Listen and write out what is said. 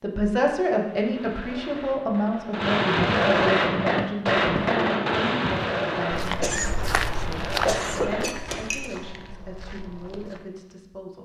The possessor of any appreciable amount of money as to the mode of its disposal.